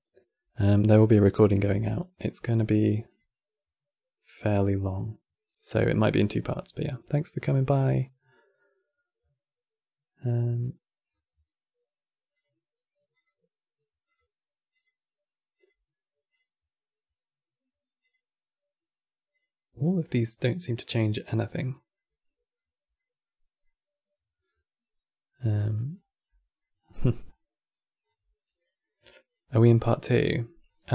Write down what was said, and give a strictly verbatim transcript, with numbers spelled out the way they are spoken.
Um, there will be a recording going out. It's going to be fairly long, so it might be in two parts, but yeah, thanks for coming by. Um, all of these don't seem to change anything. Um, are we in part two?